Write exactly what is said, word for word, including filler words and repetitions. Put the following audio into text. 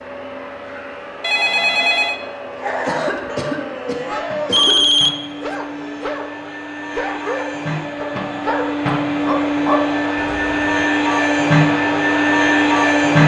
(no speech)